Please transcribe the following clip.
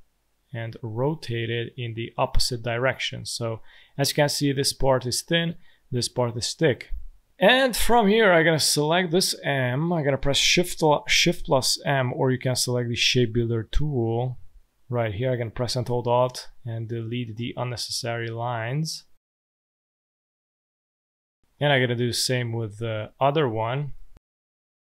and rotate it in the opposite direction. So as you can see, this part is thin, this part is thick. And from here, I'm gonna select this M. I'm gonna press Shift plus M, or you can select the Shape Builder tool. Right here, I'm gonna press and hold Alt and delete the unnecessary lines. And I'm gonna do the same with the other one.